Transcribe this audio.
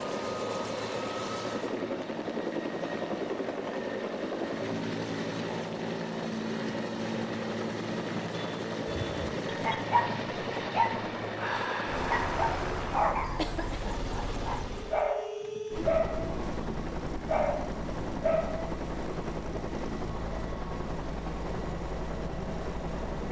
(no speech)